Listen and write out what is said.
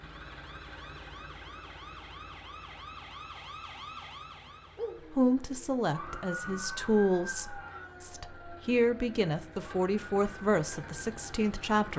whom to select as his tools. Here beginneth the 44th verse of the 16th chapter